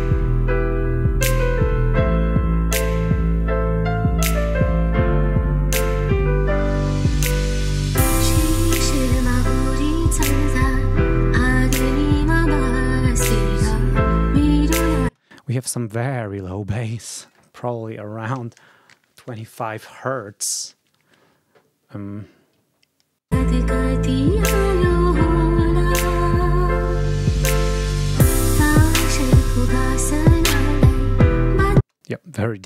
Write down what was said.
We have some very low bass, probably around 25 Hertz. Yep, very